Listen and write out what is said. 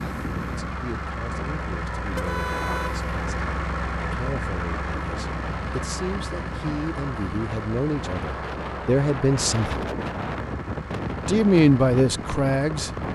It's weird caused the nucleus to be lowered without his consent. Carefully, it seems that he and Vivi had known each other. There had been something. Do you mean by this, Craggs?